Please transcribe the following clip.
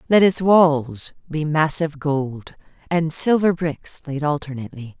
Let its walls be massive gold, and silver bricks laid alternately.